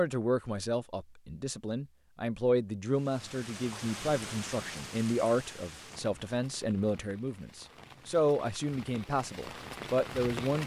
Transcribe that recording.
order to work myself up in discipline, I employed the drill master to give me private instruction in the art of self-defense and military movements. So I soon became passable, but there was one